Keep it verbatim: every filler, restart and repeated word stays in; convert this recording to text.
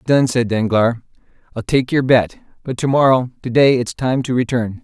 "Done," said Danglars. "I'll take your bet. But tomorrow, today it's time to return."